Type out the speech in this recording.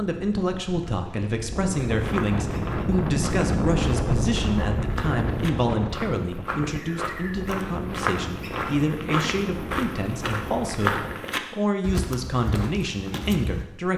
of intellectual talk and of expressing their feelings, who discussed Russia's position at the time, involuntarily introduced into their conversation either a shade of pretense and falsehood or useless condemnation and anger directed